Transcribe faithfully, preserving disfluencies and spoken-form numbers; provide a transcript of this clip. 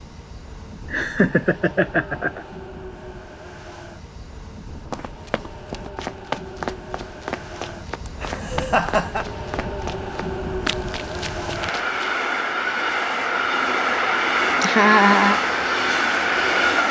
(no speech)